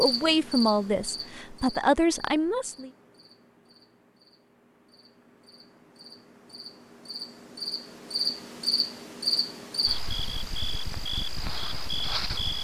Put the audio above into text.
away from all this, but the others I must leave.